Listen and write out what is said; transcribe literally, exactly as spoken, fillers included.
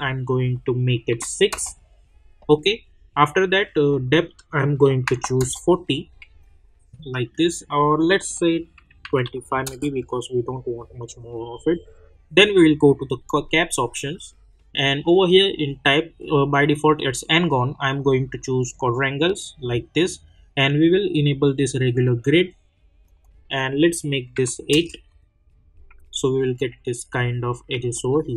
I'm going to make it six. Okay, after that uh, depth I'm going to choose forty, like this, or let's say twenty-five maybe, because we don't want much more of it. Then we will go to the caps options, and over here in type uh, by default it's n-gon. I'm going to choose quadrangles like this, and we will enable this regular grid, and let's make this eight, so we will get this kind of edges over here.